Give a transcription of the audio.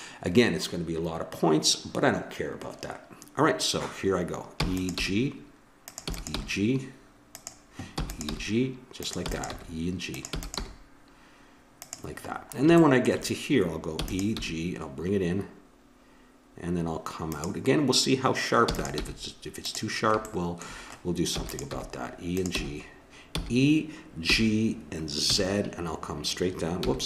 Again, it's going to be a lot of points, but I don't care about that. All right, so here I go. E, G, E, G, E, G, just like that. E and G, like that. And then when I get to here, I'll go E, G, and I'll bring it in, and then I'll come out. Again, we'll see how sharp that is. If it's too sharp, we'll do something about that. E and G, E, G, and Z, and I'll come straight down. Whoops.